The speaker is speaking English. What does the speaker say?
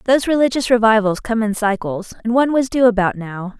Those religious revivals come in cycles, and one was due about now.